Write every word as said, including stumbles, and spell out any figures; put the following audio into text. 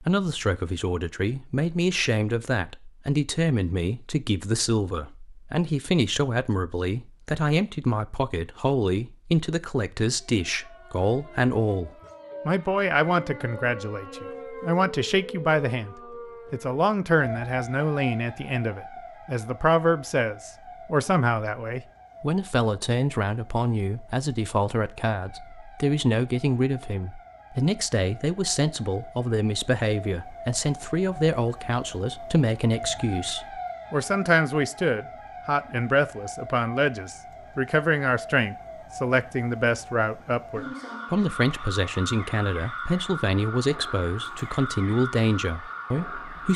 Another stroke of his auditory made me ashamed of that, and determined me to give the silver. And he finished so admirably that I emptied my pocket wholly into the collector's dish, goal and all. My boy, I want to congratulate you. I want to shake you by the hand. It's a long turn that has no lane at the end of it, as the proverb says, or somehow that way. When a fellow turns round upon you as a defaulter at cards, there is no getting rid of him. The next day they were sensible of their misbehaviour, and sent three of their old counsellors to make an excuse. Or sometimes we stood, hot and breathless, upon ledges, recovering our strength, selecting the best route upwards. From the French possessions in Canada, Pennsylvania was exposed to continual danger. Who